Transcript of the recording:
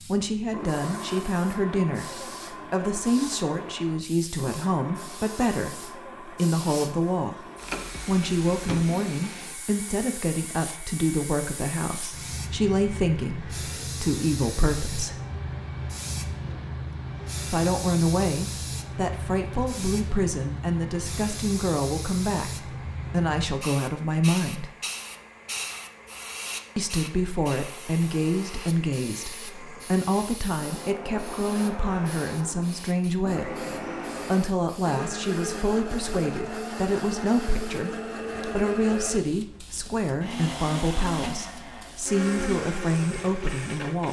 When she had done, she found her dinner, of the same sort she was used to at home, but better, in the hole of the wall. When she woke in the morning, instead of getting up to do the work of the house, she lay thinking, to evil purpose. If I don't run away, that frightful blue prison and the disgusting girl will come back, and I shall go out of my mind. She stood before it and gazed, and all the time it kept growing upon her in some strange way, until at last she was fully persuaded that it was no picture, but a real city, square, and marble palace, seen through a framed opening in the wall.